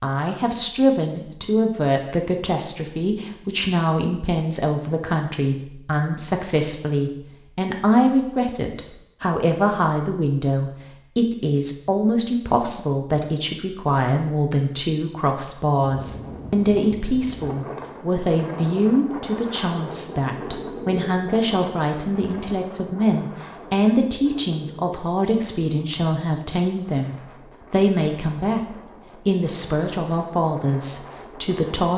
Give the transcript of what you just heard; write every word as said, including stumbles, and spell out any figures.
I have striven to avert the catastrophe which now impends over the country, unsuccessfully; and I regret it. However high the window, it is almost impossible that it should require more than two cross bars. Render it peaceful, with a view to the chance that, when hunger shall brighten the intellect of men, and the teachings of hard experience shall have tamed them, they may come back, in the spirit of our fathers, to the task